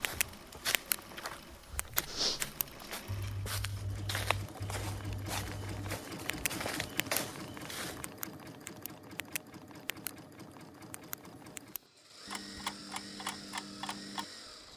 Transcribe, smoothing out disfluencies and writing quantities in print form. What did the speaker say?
(no speech)